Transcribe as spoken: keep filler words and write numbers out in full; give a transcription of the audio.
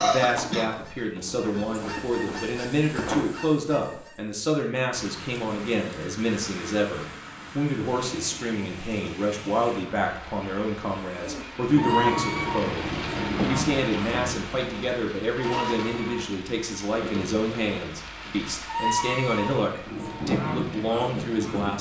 A vast gap appeared in the southern line before them, but in a minute or two it closed up, and the southern masses came on again, as menacing as ever. Wounded horses, screaming in pain, rushed wildly back upon their own comrades or through the ranks of the foe. We stand in mass and fight together, but every one of them individually takes his life in his own hands. Beast. And standing on a hillock, Dick looked long through his glass